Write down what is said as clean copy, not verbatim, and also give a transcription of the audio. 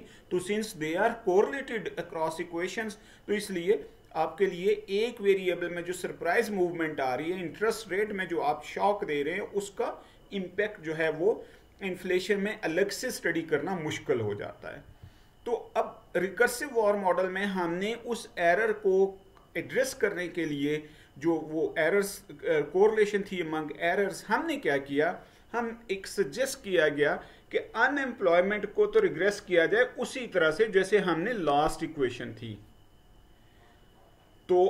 तो since they are correlated across equations, तो इसलिए आपके लिए एक वेरिएबल में जो सरप्राइज मूवमेंट आ रही है, इंटरेस्ट रेट में जो आप शॉक दे रहे हैं, उसका इम्पैक्ट जो है वो इन्फ्लेशन में अलग से स्टडी करना मुश्किल हो जाता है। तो अब रिकर्सिव वॉर मॉडल में हमने उस एरर को एड्रेस करने के लिए जो वो एरर्स कोरिलेशन थी अमंग एरर्स, हमने क्या किया, हम एक सजेस्ट किया गया कि अनएम्प्लॉयमेंट को तो रिग्रेस किया जाए उसी तरह से जैसे हमने लास्ट इक्वेशन थी। तो